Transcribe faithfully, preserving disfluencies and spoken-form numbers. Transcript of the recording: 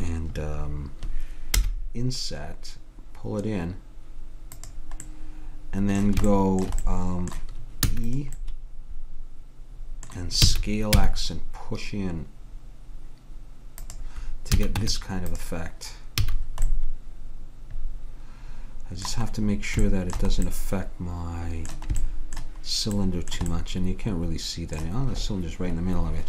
and um, inset, pull it in, and then go um, E and scale X and push in to get this kind of effect. I just have to make sure that it doesn't affect my cylinder too much, and you can't really see that. Oh, the cylinder's right in the middle of it.